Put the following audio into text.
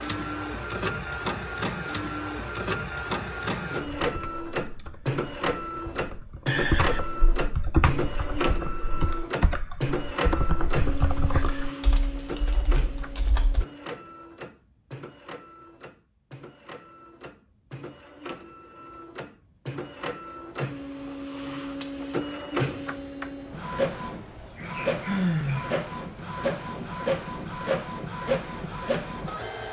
(no speech)